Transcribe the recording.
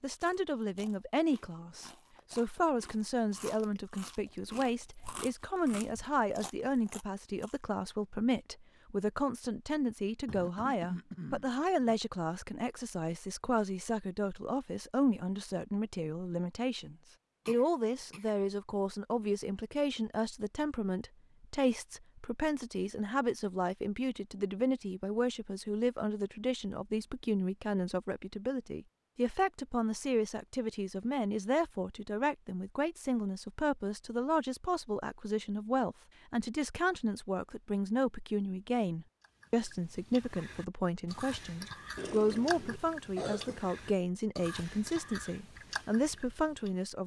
The standard of living of any class, so far as concerns the element of conspicuous waste, is commonly as high as the earning capacity of the class will permit, with a constant tendency to go higher. But the higher leisure class can exercise this quasi-sacerdotal office only under certain material limitations. In all this, there is of course an obvious implication as to the temperament, tastes, propensities and habits of life imputed to the divinity by worshippers who live under the tradition of these pecuniary canons of reputability. The effect upon the serious activities of men is therefore to direct them with great singleness of purpose to the largest possible acquisition of wealth, and to discountenance work that brings no pecuniary gain. Just insignificant for the point in question, grows more perfunctory as the cult gains in age and consistency, and this perfunctoriness of